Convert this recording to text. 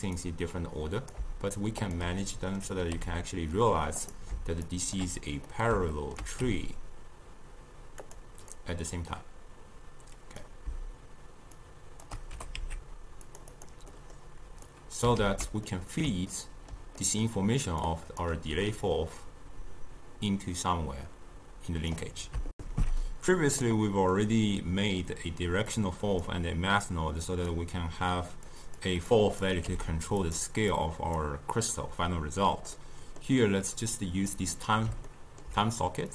things in different order, but we can manage them so that you can actually realize that this is a parallel tree at the same time. Okay. So that we can feed this information of our delay forth into somewhere in the linkage. Previously, we've already made a directional forth and a math node so that we can have a forth value to control the scale of our crystal final result. Here, let's just use this time socket